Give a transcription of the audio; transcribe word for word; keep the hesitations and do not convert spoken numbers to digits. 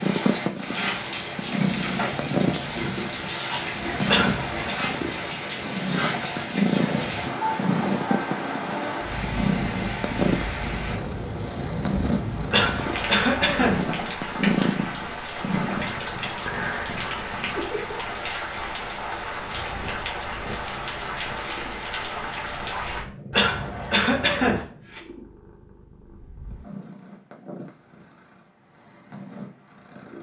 (no speech)